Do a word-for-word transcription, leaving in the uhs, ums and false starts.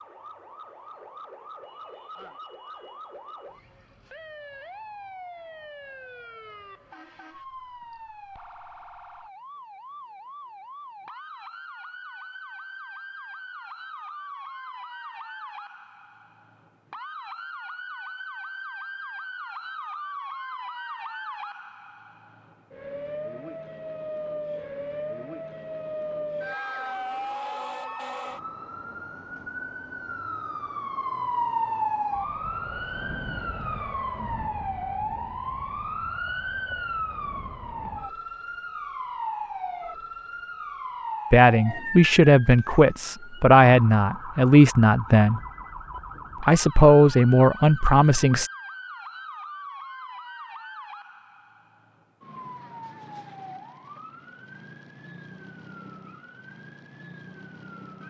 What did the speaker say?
Batting, we should have been quits, but I had not, at least not then. I suppose a more unpromising st-